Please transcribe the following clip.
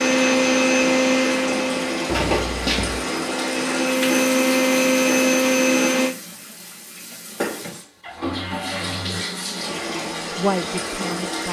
White